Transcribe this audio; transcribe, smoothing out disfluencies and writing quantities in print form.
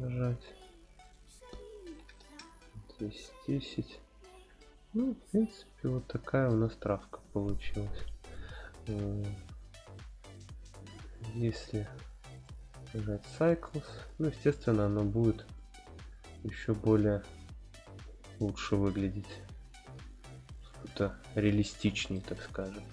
нажать. Здесь 10. Ну, в принципе, вот такая у нас травка получилась. Если нажать Cycles, ну, естественно, оно будет еще более лучше выглядеть. Это реалистичнее, так скажем.